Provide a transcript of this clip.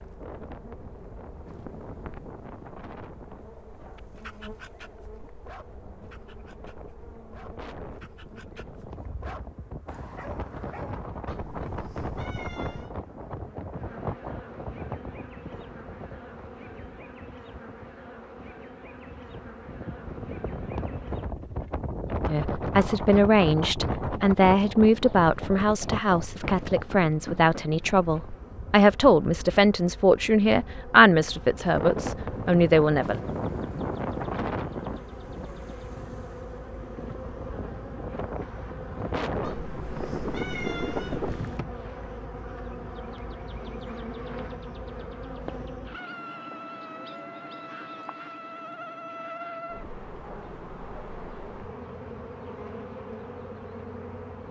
As had been arranged, and there had moved about from house to house of Catholic friends without any trouble. I have told Mr. Fenton's fortune here, and Mr. Fitzherbert's, only they will never.